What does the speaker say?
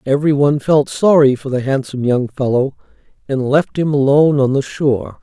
Everyone felt sorry for the handsome young fellow and left him alone on the shore.